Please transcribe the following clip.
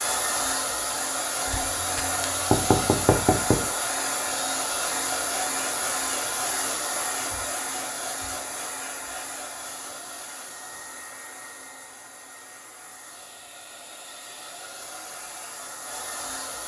(no speech)